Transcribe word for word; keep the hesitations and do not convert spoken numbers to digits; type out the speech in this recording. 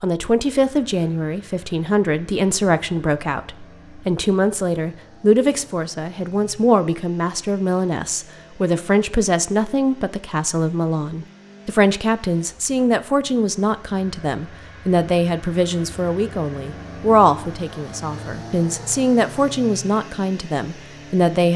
On the twenty-fifth of January, fifteen hundred, the insurrection broke out, and two months later, Ludovic Sforza had once more become master of Milaness, where the French possessed nothing but the castle of Milan. The French captains, seeing that fortune was not kind to them, and that they had provisions for a week only, were all for taking this offer. Seeing that fortune was not kind to them, and that they